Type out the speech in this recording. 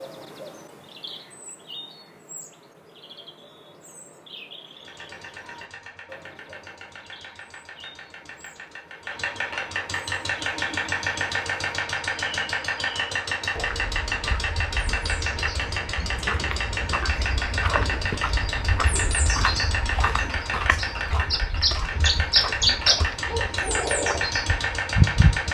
(no speech)